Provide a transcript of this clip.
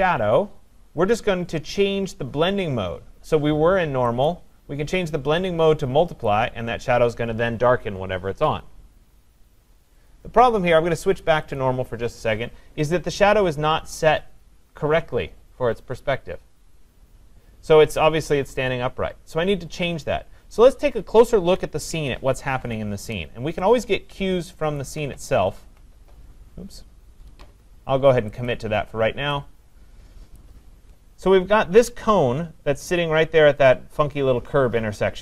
shadow, we're just going to change the blending mode. So we were in normal. We can change the blending mode to multiply, and that shadow is going to then darken whatever it's on. The problem here, I'm going to switch back to normal for just a second, is that the shadow is not set correctly for its perspective. So obviously it's standing upright. So I need to change that. So let's take a closer look at the scene, at what's happening in the scene. And we can always get cues from the scene itself. Oops. I'll go ahead and commit to that for right now. So we've got this cone that's sitting right there at that funky little curb intersection.